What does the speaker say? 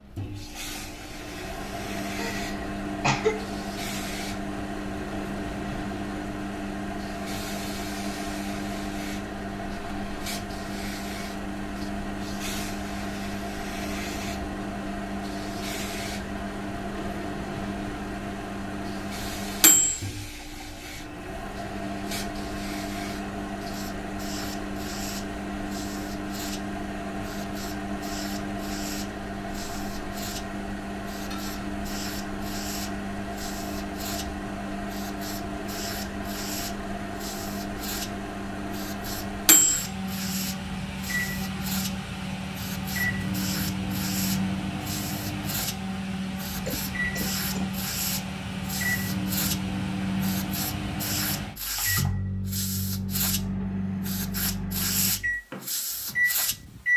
(no speech)